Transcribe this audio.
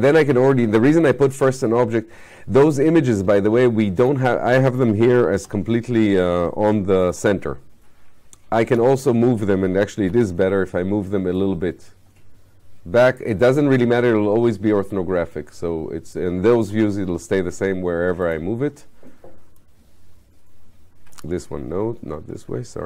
Then I can already, the reason I put first an object, those images, by the way, we don't have, I have them here as completely on the center. I can also move them, and actually it is better if I move them a little bit back. It doesn't really matter, it'll always be orthographic. So it's, in those views it'll stay the same wherever I move it. This one, no, not this way, sorry.